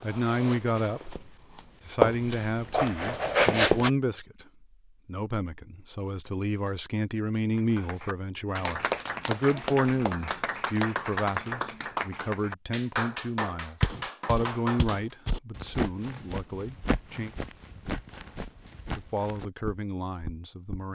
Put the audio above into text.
At 9 we got up, deciding to have tea and with one biscuit, no pemmican, so as to leave our scanty remaining meal for eventuality. A good forenoon, few crevasses, we covered 10.2 miles. Thought of going right, but soon, luckily, changed to follow the curving lines of the moraine.